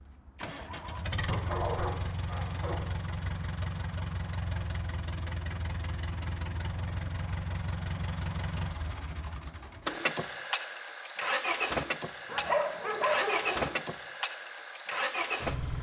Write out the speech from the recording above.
(no speech)